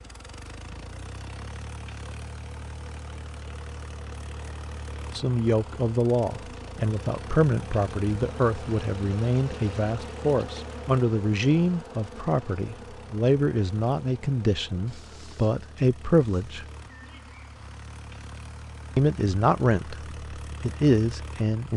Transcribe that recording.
Some yoke of the law, and without permanent property the earth would have remained a vast forest. Under the regime of property, labor is not a condition, but a privilege. Payment is not rent, it is an